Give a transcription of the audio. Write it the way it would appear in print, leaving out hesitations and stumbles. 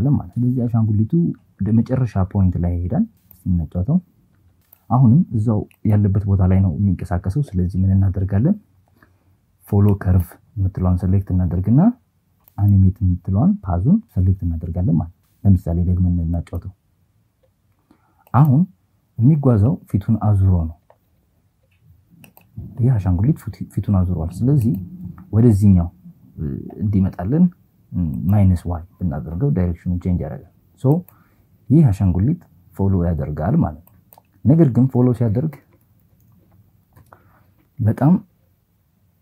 ለማለት ስለዚህ አሻንጉሊቱ ወደ መጨረሻ ፖይንት ላይ ሄዳል ሲነጫወተው አሁንም እዛው ያለበት ቦታ ላይ ነው የሚንቀሳቀሰው ስለዚህ ምን እናደርጋለን ፎሎ ከርቭ ምትሏን ሴሌክት እናደርግና አኒሜት ምትሏን ፓዙን ሴሌክት እናደርጋለን ማለት ለምሳሌ ደግመን እናጫወተው አሁን የሚጓዘው ፊቱን አዙሮ ነው ያ አሻንጉሊት ፊቱን አዙሯል ስለዚህ ወደዚህኛው እንዲመጣልን -y ብናደርገው ዳይሬክሽኑን ቼንጅ ያደርጋል ሶ ይህ አሻንጉሊት ፎሎ ያደርጋል ማለት ነው ነገር ግን ፎሎ ሲያደርግ በጣም